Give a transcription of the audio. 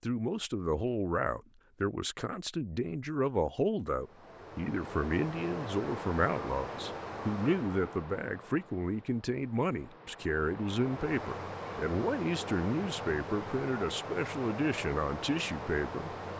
Through most of the whole route, there was constant danger of a holdup, either from Indians or from outlaws, who knew that the bag frequently contained money carried was in paper, and one Eastern newspaper printed a special edition on tissue paper